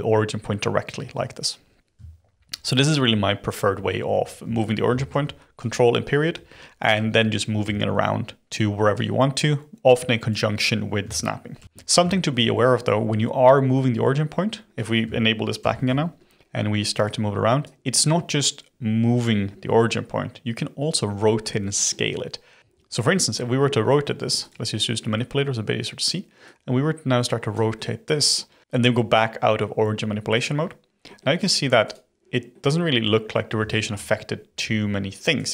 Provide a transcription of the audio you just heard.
origin point directly like this. So this is really my preferred way of moving the origin point, control in period, and then just moving it around to wherever you want to, often in conjunction with snapping. Something to be aware of though, when you are moving the origin point, if we enable this back again now, and we start to move it around, it's not just moving the origin point, you can also rotate and scale it. So for instance, if we were to rotate this, let's just use the manipulator, it's a bit easier to see, and we were to now start to rotate this, and then go back out of origin manipulation mode, now you can see that it doesn't really look like the rotation affected too many things.